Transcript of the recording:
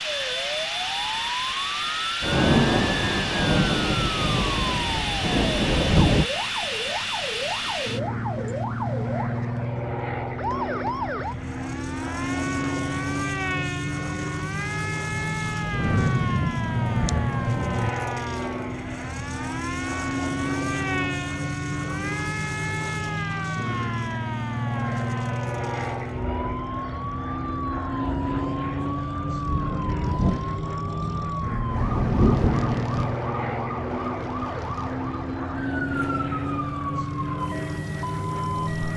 (no speech)